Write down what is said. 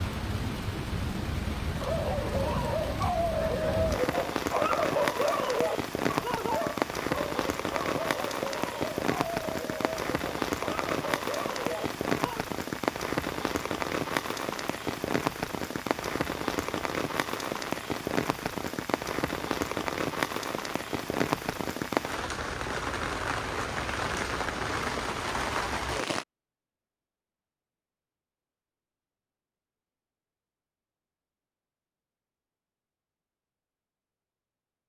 (no speech)